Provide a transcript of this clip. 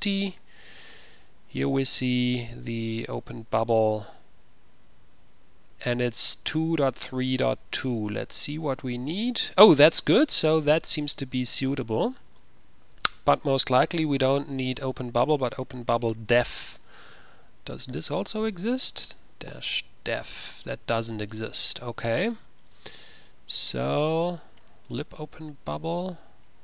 empty. Here we see the open bubble, and it's 2.3.2. Let's see what we need. Oh, that's good, so that seems to be suitable. But most likely we don't need open bubble, but open bubble def. Does this also exist? Dash def. That doesn't exist. Okay. So lib open bubble.